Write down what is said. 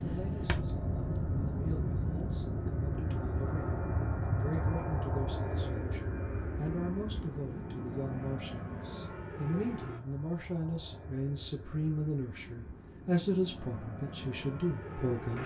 Ladies just got up when Amelia, also, came up to town every year, very greatly to their satisfaction, and are most devoted to the young Marchioness. In the meantime the Marchioness reigns supreme in the nursery, as it is proper that she should do. Polka,